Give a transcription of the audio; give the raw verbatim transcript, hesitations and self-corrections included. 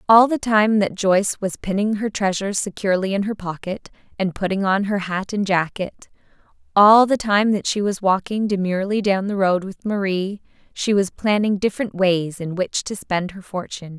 All the time that Joyce was pinning her treasures securely in her pocket and putting on her hat and jacket, all the time that she was walking demurely down the road with Marie, she was planning different ways in which to spend her fortune.